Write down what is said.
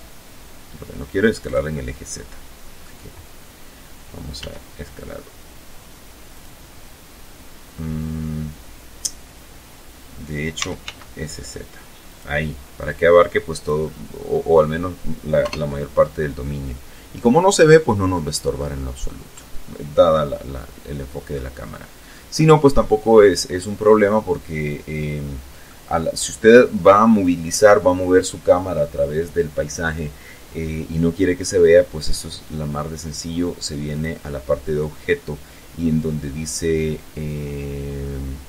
Porque no quiero escalar en el eje Z. Así que vamos a escalar de hecho SZ ahí, para que abarque pues todo, o al menos la mayor parte del dominio. Y como no se ve, pues no nos va a estorbar en lo absoluto, dada el enfoque de la cámara. Si no, pues tampoco es un problema, porque si usted va a mover su cámara a través del paisaje y no quiere que se vea, pues eso es la mar de sencillo. Se viene a la parte de objeto y en donde dice